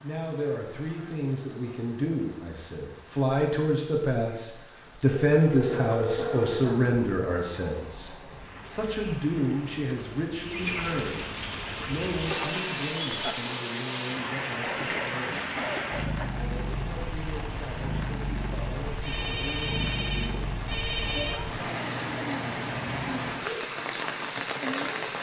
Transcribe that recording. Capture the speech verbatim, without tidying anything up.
Now there are three things that we can do, I said. Fly towards the past, defend this house, or surrender ourselves. Such a doom she has richly earned. No one unblamed from the real